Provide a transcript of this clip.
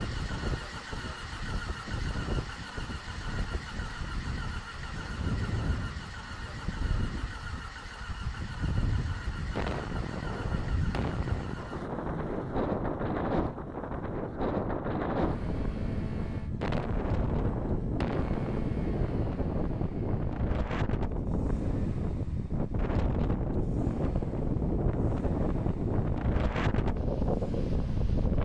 (no speech)